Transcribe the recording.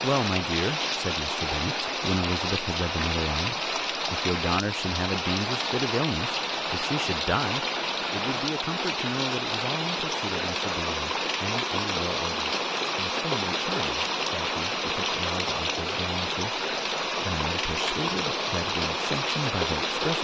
"Well, my dear," said Mr. Bennet, when Elizabeth had read the note aloud, "if your daughter should have a dangerous fit of illness, if she should die, it would be a comfort to know that it was all in pursuit of Mr. Bingley, and under your orders. And firmly true," said he, with an air of awkward gallantry, "and I am persuaded that when sanctioned by the express